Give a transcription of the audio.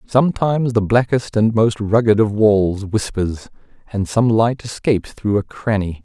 Sometimes the blackest and most rugged of walls whispers, and some light escapes through a cranny.